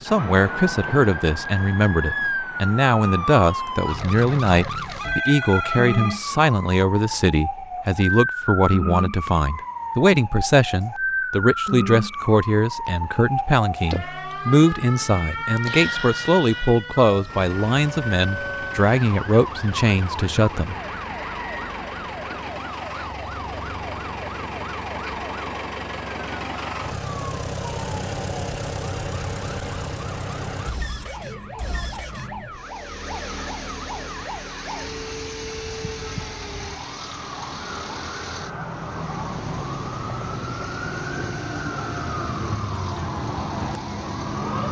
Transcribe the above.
Somewhere Chris had heard of this and remembered it, and now in the dusk that was nearly night, the eagle carried him silently over the city as he looked for what he wanted to find. The waiting procession, the richly dressed courtiers and curtained palanquin, moved inside, and the gates were slowly pulled closed by lines of men dragging at ropes and chains to shut them.